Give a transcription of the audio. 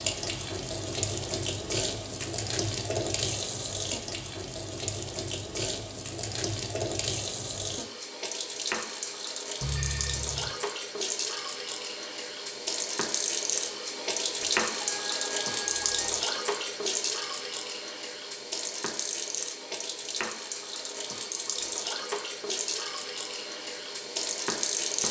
(no speech)